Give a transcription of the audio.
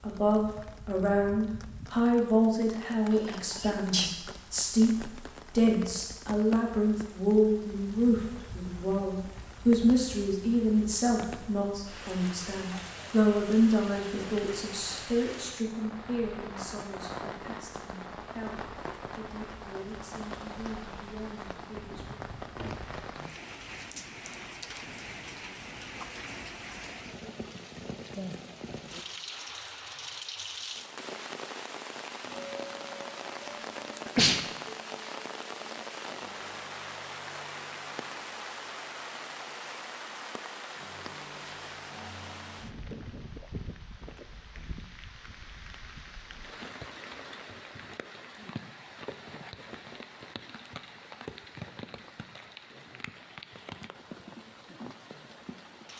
Above, around, high-vaulted hell expands, steep, dense, a labyrinth walled and roofed with woe, whose mysteries even itself not understand. Lower than dive the thoughts of spirit-stricken fear and souls perplexed in hell, to deep where it seemed to be beyond the figure's reach.